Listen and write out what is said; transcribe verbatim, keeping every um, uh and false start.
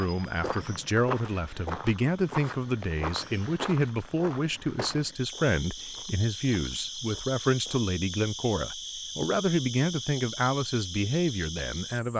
room after Fitzgerald had left him, began to think of the days in which he had before wished to assist his friend in his views with reference to Lady Glencora; or rather he began to think of Alice's behaviour then, and of